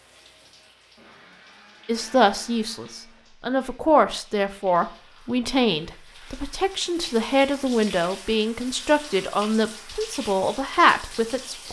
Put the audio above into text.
is thus useless, and of course, therefore, retained, the protection to the head of the window being constructed on the principle of a hat with its